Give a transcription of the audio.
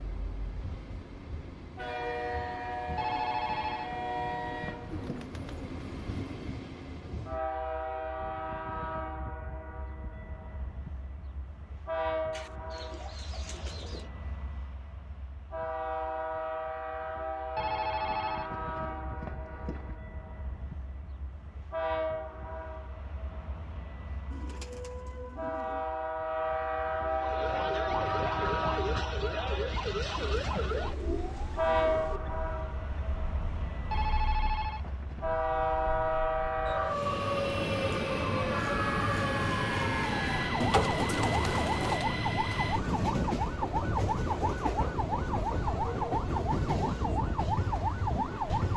(no speech)